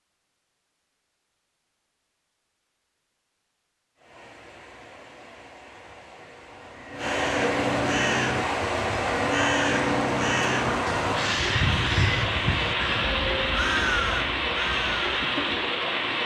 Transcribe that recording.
(no speech)